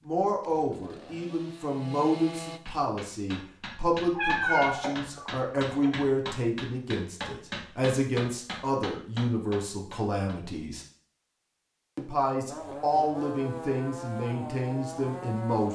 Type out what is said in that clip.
Moreover, even from motives of policy, public precautions are everywhere taken against it, as against other universal calamities. It occupies all living things and maintains them in motion.